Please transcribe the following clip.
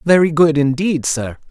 Very good indeed, sir.